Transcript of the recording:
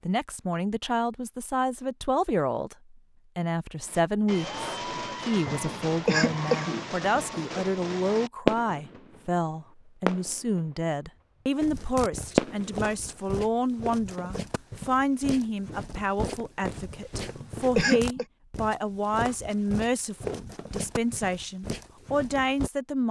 The next morning, the child was the size of a 12-year-old. And after 7 weeks, he was a full-grown man. Twardowski uttered a low cry, fell, and was soon dead. Even the poorest and most forlorn wanderer finds in him a powerful advocate, for he, by a wise and merciful dispensation, ordains that the